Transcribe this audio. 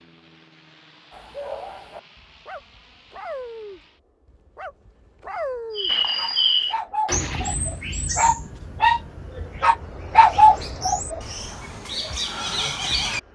(no speech)